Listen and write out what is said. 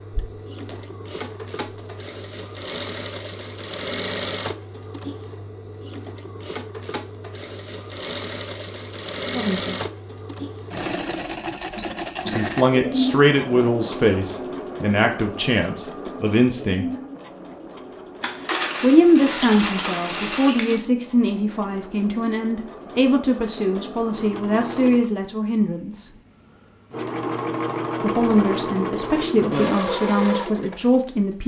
He flung it straight at Whittle's face, an act of chance, of instinct. William thus found himself, before the year 1685 came to an end, able to pursue his policy without serious let or hindrance. The Hollanders, and especially of the Amsterdammers, was absorbed in the